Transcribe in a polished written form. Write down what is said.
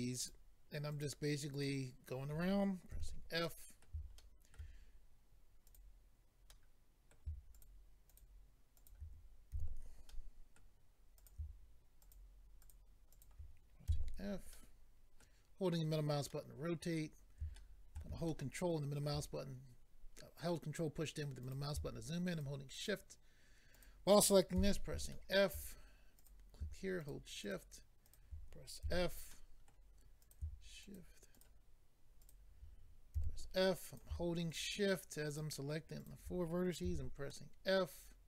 these, and I'm just basically going around, pressing F. F, holding the middle mouse button to rotate, hold control in the middle mouse button, held control pushed in with the middle mouse button to zoom in. I'm holding shift while selecting this, pressing F, click here, hold shift, press F, shift, press F. I'm holding shift as I'm selecting the 4 vertices and pressing F,